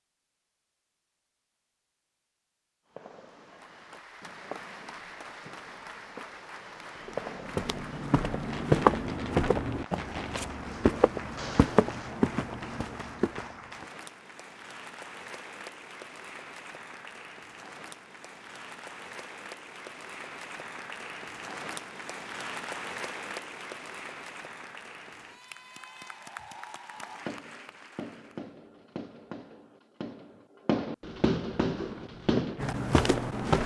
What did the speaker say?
(no speech)